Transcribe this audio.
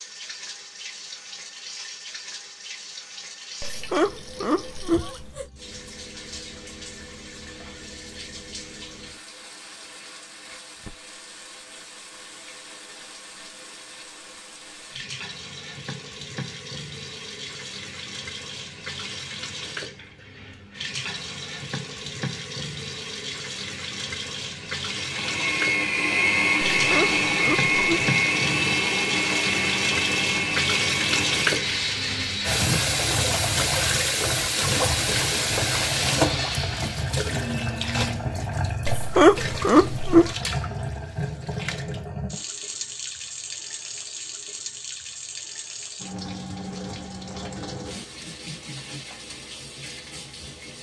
(no speech)